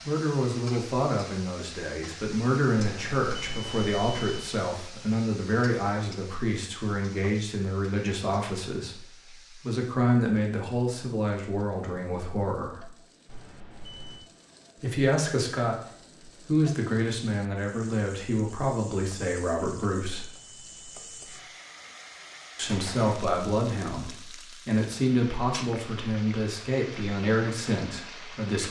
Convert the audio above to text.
Murder was little thought of in those days, but murder in the church, before the altar itself, and under the very eyes of the priests who were engaged in their religious offices, was a crime that made the whole civilized world ring with horror. If you ask a Scot, who is the greatest man that ever lived, he will probably say Robert Bruce. Himself by a bloodhound, and it seemed impossible for him to escape the unerring scent of this